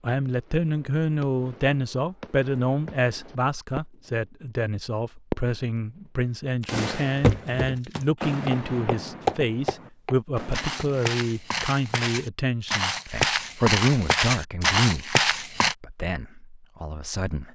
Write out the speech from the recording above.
"I am Lieutenant Colonel Denísov, better known as Váska," said Denísov, pressing Prince Andrew's hand and looking into his face with a particularly kindly attention. For the room was dark and gloomy. But then, all of a sudden,